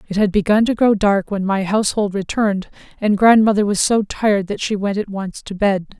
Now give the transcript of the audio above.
It had begun to grow dark when my household returned, and grandmother was so tired that she went at once to bed.